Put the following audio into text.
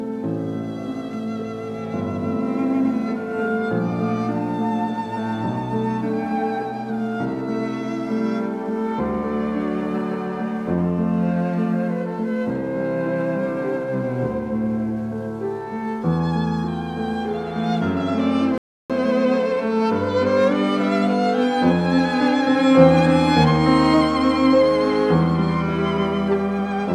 (no speech)